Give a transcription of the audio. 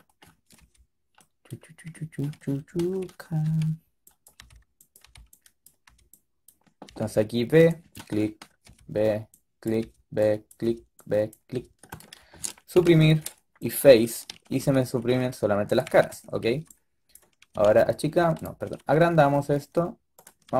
Entonces aquí B, clic, B, clic, B, clic, B, clic. Suprimir y face. Y se me suprimen solamente las caras, ¿ok? Ahora agrandamos esto.